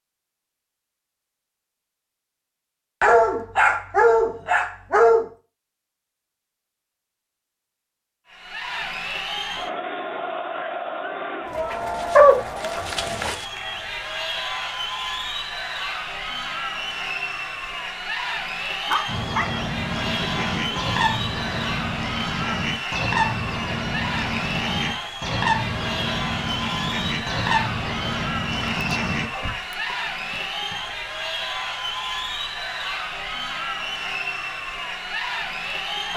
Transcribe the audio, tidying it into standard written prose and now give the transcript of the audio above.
(no speech)